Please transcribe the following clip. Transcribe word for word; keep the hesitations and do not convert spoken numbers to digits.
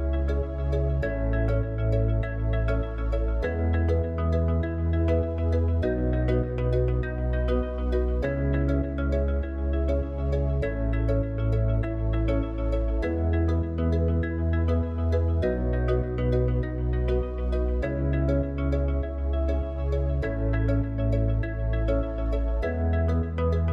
(no speech)